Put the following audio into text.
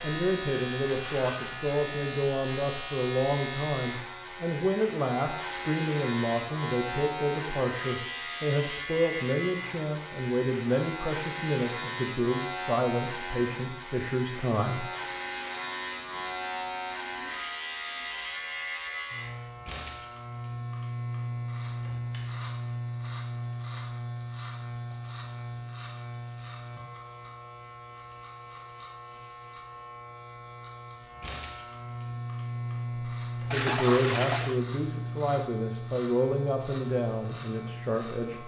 and irritating little flock of squirrels may go on thus for a long time, and when at last, screaming and mocking, they take their departure, they have spoilt many a chance and wasted many precious minutes of the big, silent, patient fisher's time. The bird has to reduce its liveliness by rolling up and down in its sharp-edged